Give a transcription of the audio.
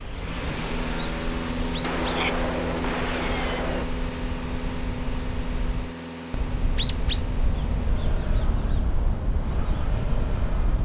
(no speech)